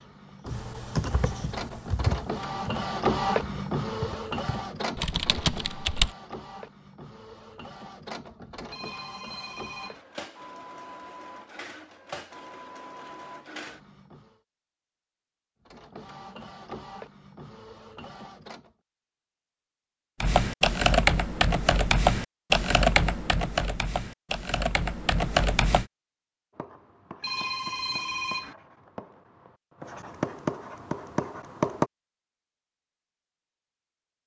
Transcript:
(no speech)